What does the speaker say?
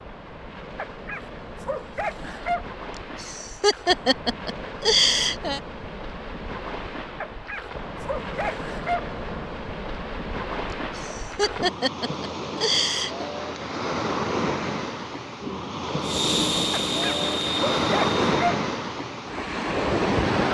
(no speech)